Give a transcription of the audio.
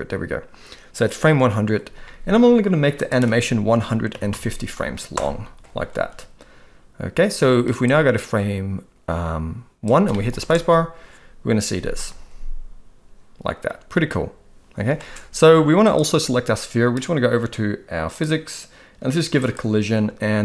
There we go. So at frame 100, and I'm only going to make the animation 150 frames long, like that. Okay, so if we now go to frame 1 and we hit the spacebar, we're going to see this, like that. Pretty cool. Okay, so we want to also select our sphere. We just want to go over to our physics and let's just give it a collision, and